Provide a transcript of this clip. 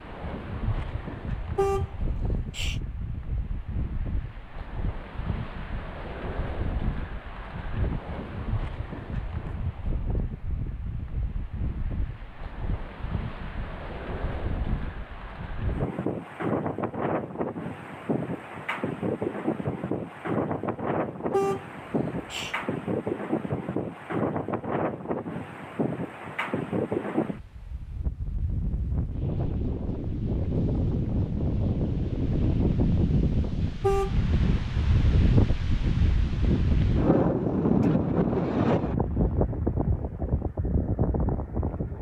(no speech)